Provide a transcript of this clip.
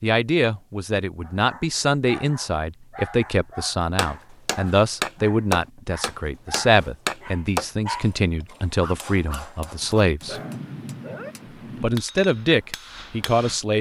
The idea was that it would not be Sunday inside if they kept the sun out, and thus they would not desecrate the Sabbath, and these things continued until the freedom of the slaves. But instead of Dick, he caught a slave